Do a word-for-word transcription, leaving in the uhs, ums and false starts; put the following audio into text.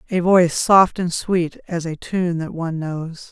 a voice soft and sweet as a tune that one knows.